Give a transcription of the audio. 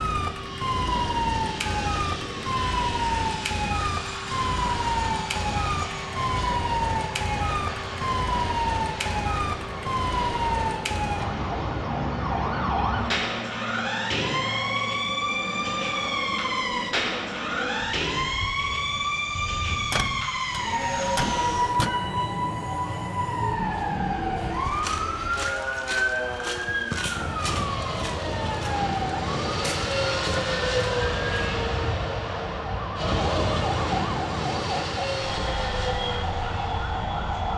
(no speech)